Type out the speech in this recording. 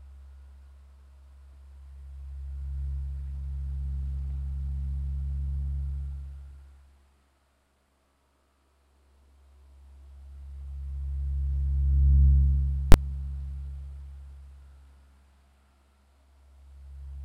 (no speech)